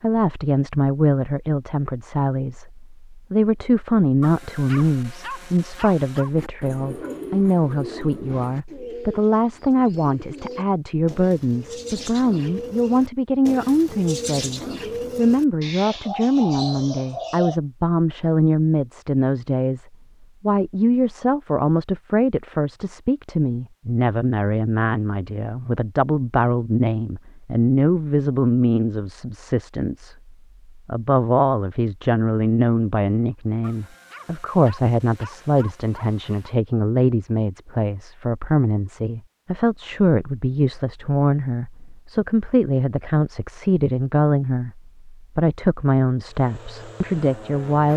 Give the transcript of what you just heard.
I laughed against my will at her ill-tempered sallies. They were too funny not to amuse. In spite of their vitriol, I know how sweet you are, but the last thing I want is to add to your burdens. But Brownie, you'll want to be getting your own things ready. Remember, you're off to Germany on Monday. I was a bombshell in your midst in those days. Why, you yourself were almost afraid at first to speak to me. Never marry a man, my dear, with a double-barreled name and no visible means of subsistence. Above all, if he's generally known by a nickname. Of course, I had not the slightest intention of taking a lady's maid's place for a permanency. I felt sure it would be useless to warn her, so completely had the Count succeeded in gulling her. But I took my own steps. Contradict your wild